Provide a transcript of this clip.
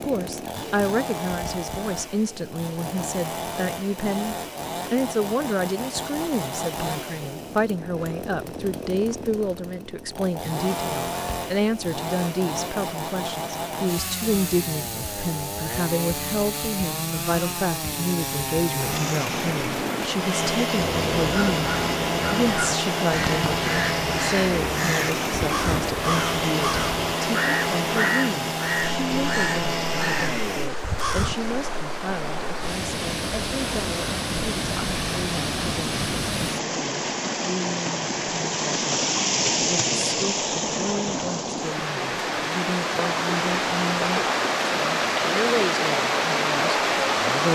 Of course, I recognized his voice instantly when he said, "That you, Penny?" "And it's a wonder I didn't scream," said Penny Crain, fighting her way up through dazed bewilderment to explain in detail, in answer to Dundee's pelting questions. He was too indignant with Penny for having withheld from him the vital fact of Nita's engagement to Ralph Penny. She was taken from her room. "Yes," she cried desperately, saying it with a look of sarcastic incredulity. "Taken from her room. She never went to her bedroom. Then she must be found if I spend every dollar I can to actually have her bedroom." Penny said that. It was a swift and thrilling glance to the window. "You don't know that?" "You're raised now," he asked.